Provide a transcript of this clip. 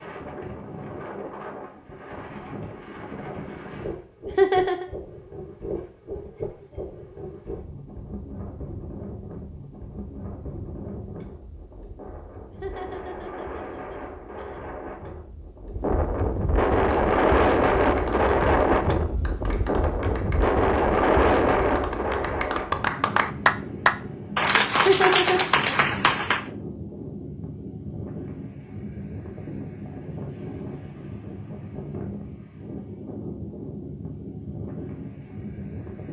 (no speech)